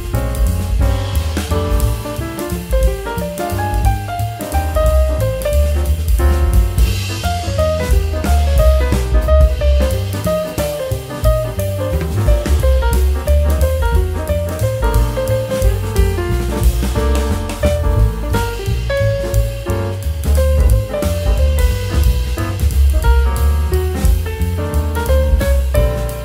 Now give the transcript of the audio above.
(no speech)